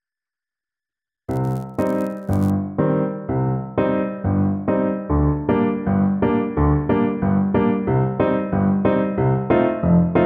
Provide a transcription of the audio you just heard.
(no speech)